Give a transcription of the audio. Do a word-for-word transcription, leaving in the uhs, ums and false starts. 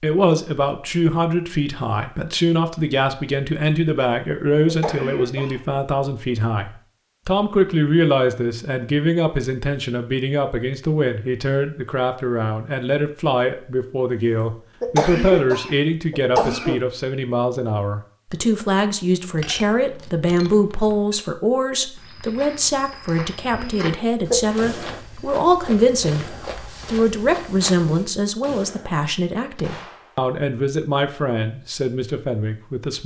It was about two hundred feet high, but soon after the gas began to enter the bag, it rose until it was nearly five thousand feet high. Tom quickly realized this, and giving up his intention of beating up against the wind, he turned the craft around and let it fly before the gale, the propellers aiding to get up a speed of seventy miles an hour. The two flags used for a chariot, the bamboo poles for oars, the red sack for a decapitated head, et cetera, were all convincing, through a direct resemblance as well as the passionate acting. "And visit my friend," said Mister Fenwick with a smile.